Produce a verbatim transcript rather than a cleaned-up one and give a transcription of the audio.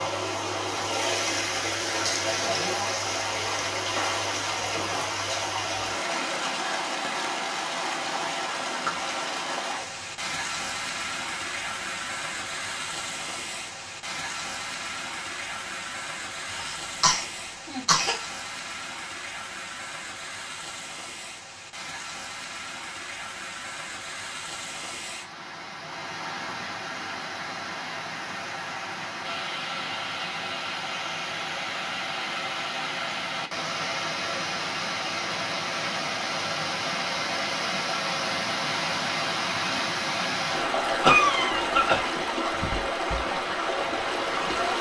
(no speech)